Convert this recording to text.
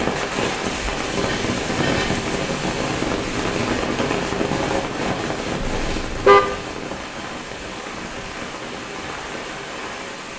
(no speech)